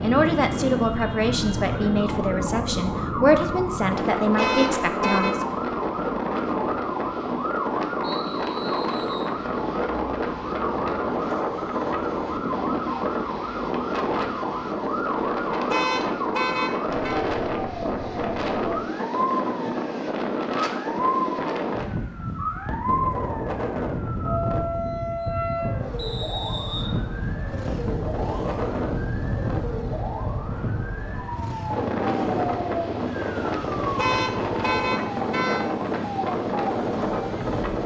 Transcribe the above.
In order that suitable preparations might be made for their reception, word had been sent that they might be expected on this.